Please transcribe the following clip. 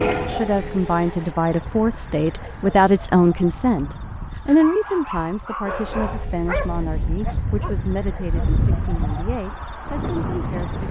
should have combined to divide a fourth state without its own consent. And in recent times, the partition of the Spanish monarchy, which was meditated in 1698, has been compared to